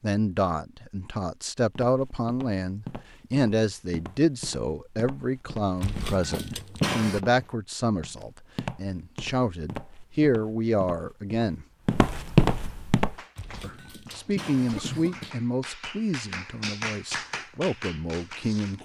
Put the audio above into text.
Then Dot and Tot stepped out upon land, and as they did so, every clown present turned a backward somersault and shouted, "Here we are again," speaking in a sweet and most pleasing tone of voice. "Welcome, O King and